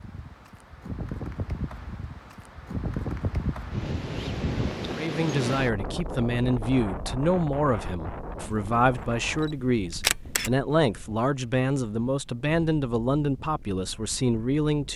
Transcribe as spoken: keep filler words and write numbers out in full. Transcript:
Craving desire to keep the man in view, to know more of him, revived by sure degrees, and at length large bands of the most abandoned of a London populace were seen reeling to